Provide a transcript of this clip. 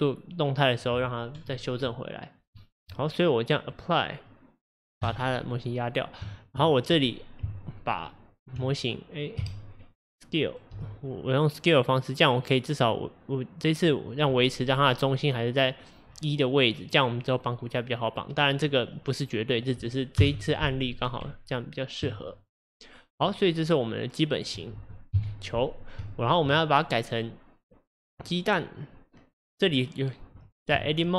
动态的时候让它再修正回来。好，所以我这样 apply 把它的模型压掉，然后我这里把模型scale 我用 scale 的方式，这样我可以至少我这次让维持让它的中心还是在1的位置，这样我们之后绑骨架比较好绑。当然这个不是绝对，这只是这一次案例刚好这样比较适合。好，所以这是我们的基本型球，然后我们要把它改成鸡蛋。这里有在 edit mode